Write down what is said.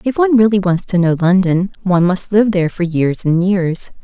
If one really wants to know London, one must live there for years and years.